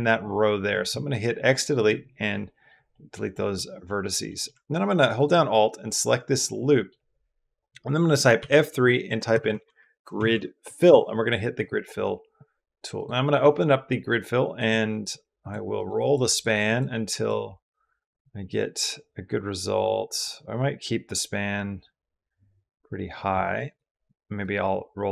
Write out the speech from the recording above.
that row there. So I'm going to hit X to delete and delete those vertices. And then I'm going to hold down Alt and select this loop. And then I'm going to type F3 and type in grid fill. And we're going to hit the grid fill tool. Now I'm going to open up the grid fill and I will roll the span until I get a good result. I might keep the span pretty high. Maybe I'll roll